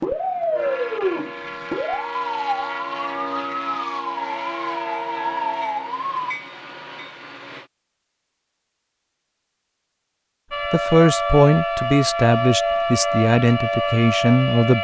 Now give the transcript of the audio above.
The first point to be established is the identification of the